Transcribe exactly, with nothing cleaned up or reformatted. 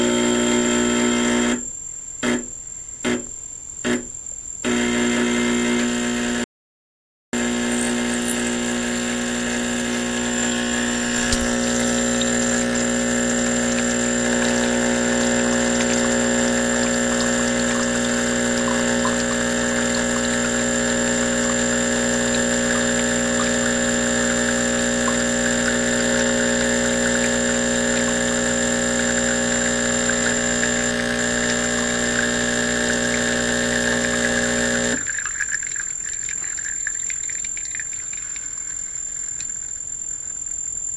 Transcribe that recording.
(no speech)